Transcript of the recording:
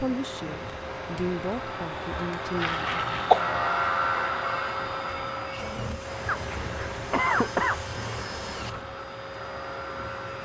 pollution din bokk ak ci mbedd